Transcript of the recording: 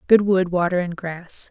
good wood, water, and grass.